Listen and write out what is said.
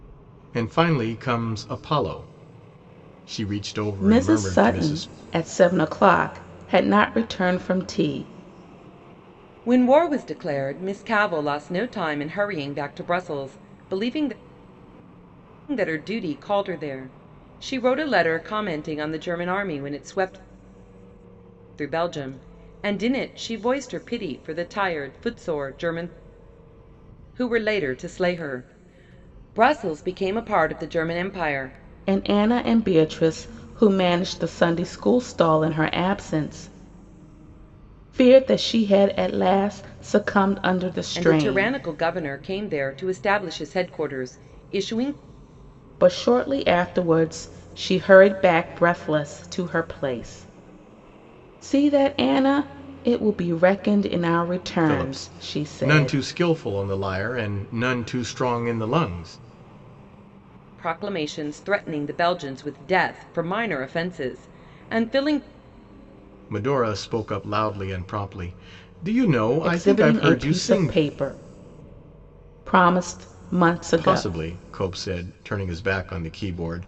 And finally comes Apollo. She reached over and murmured to Mrs. at 7 o'clock had not returned from tea. When war was declared, Miss Cavell lost no time in hurrying back to Brussels, believing that her duty called her there. She wrote a letter commenting on the German army when it swept through Belgium, and in it she voiced her pity for the tired, footsore Germans who were later to slay her. Brussels became a part of the German Empire, and Anna and Beatrice, who managed the Sunday school stall in her absence, feared that she had at last succumbed under the strain. And the tyrannical governor came there to establish his headquarters, issuing. But shortly afterwards, she hurried back breathless to her place. "See that, Anna? It will be reckoned in our returns," she said. "None too skillful on the lyre, and none too strong in the lungs." Proclamations threatening the Belgians with death for minor offenses, and filling. Medora spoke up loudly and promptly. "Do you know, I think I've heard you sing." Paper. Promised months ago. "Possibly," Cope said, turning his back on the keyboard.